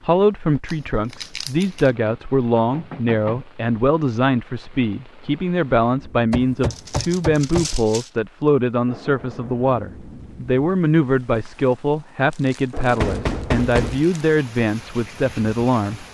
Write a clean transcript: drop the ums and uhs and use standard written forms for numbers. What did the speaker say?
Hollowed from tree trunks, these dugouts were long, narrow, and well designed for speed, keeping their balance by means of 2 bamboo poles that floated on the surface of the water. They were maneuvered by skillful, half-naked paddlers, and I viewed their advance with definite alarm.